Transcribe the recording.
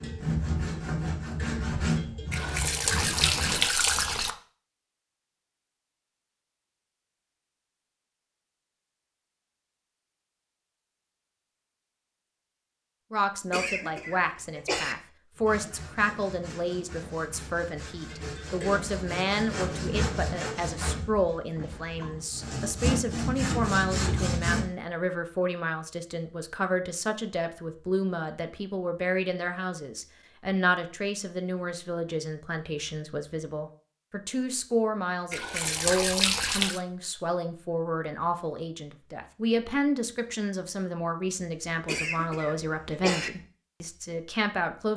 Rocks melted like wax in its path. Forests crackled and blazed before its fervent heat. The works of man were to it but as a scroll in the flames. A space of 24 miles between the mountain and a river 40 miles distant was covered to such a depth with blue mud that people were buried in their houses, and not a trace of the numerous villages and plantations was visible. For 20 miles it came rolling, tumbling, swelling forward, an awful agent of death. We append descriptions of some of the more recent examples of Mauna Loa's eruptive energy. To camp out close